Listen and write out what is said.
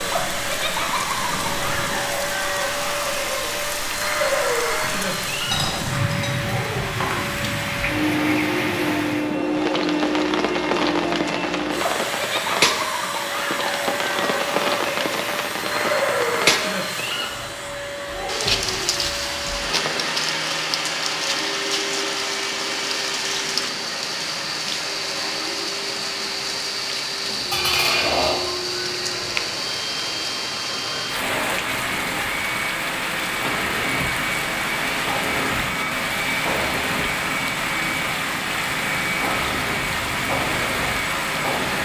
(no speech)